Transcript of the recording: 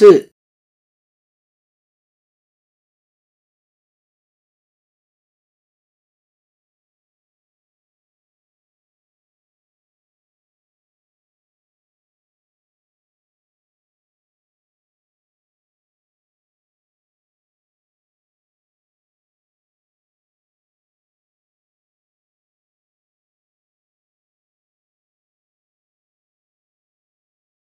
是